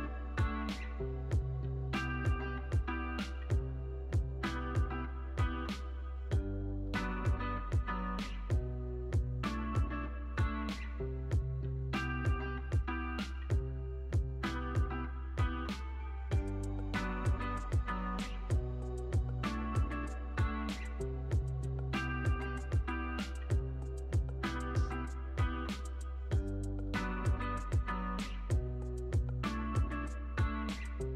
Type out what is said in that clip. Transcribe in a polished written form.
(no speech)